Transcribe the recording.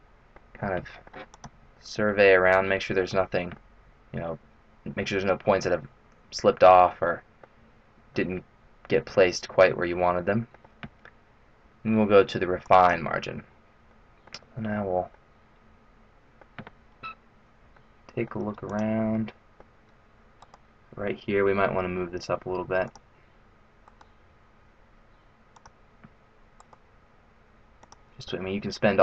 kind of survey around, make sure there's nothing, make sure there's no points that have slipped off or didn't get placed quite where you wanted them. And we'll go to the refine margin. And now we'll take a look around. Right here, we might want to move this up a little bit. I mean, you can spend